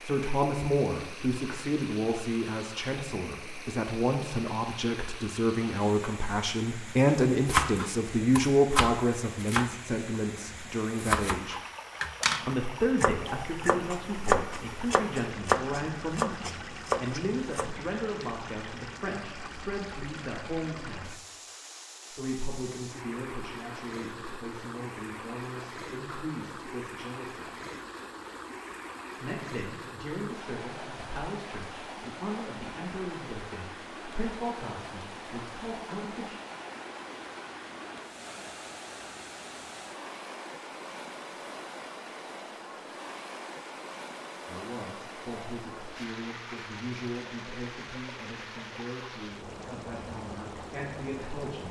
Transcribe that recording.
Sir Thomas More, who succeeded Wolsey as Chancellor, is at once an object deserving our compassion and an instance of the usual progress of men's sentiments during that age. On the third day after Queen Anne's report, a country gentleman arrived from Moscow, and news that the surrender of Moscow to the French spread through the whole town. The Republican spirit, which naturally took place among the reformers, increased with jealousy. Next day, during the service at the palace church, in honor of the Emperor's birthday, Prince Volkowski was called out of the church. There was, for his experience with the usual duplicity and eccentricity of that time, and the intelligence